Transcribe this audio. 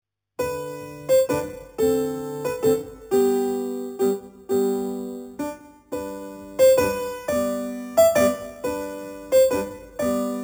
(no speech)